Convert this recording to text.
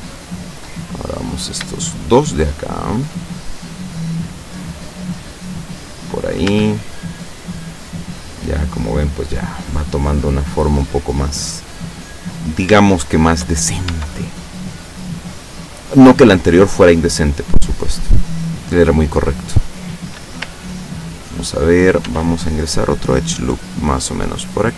Ahora vamos estos dos de acá. Por ahí. Ya como ven, pues ya va tomando una forma un poco más, digamos que más decente. No que el anterior fuera indecente, por supuesto. Era muy correcto. Vamos a ver, vamos a ingresar otro edge loop más o menos por aquí.